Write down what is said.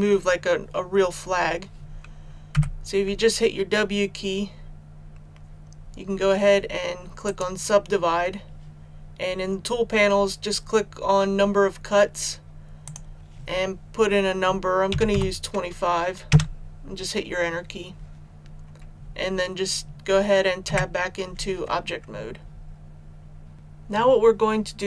move like a real flag. So if you just hit your W key, you can go ahead and click on subdivide, and in the tool panels just click on number of cuts and put in a number. I'm going to use 25, and just hit your enter key, and then just go ahead and tab back into object mode. Now what we're going to do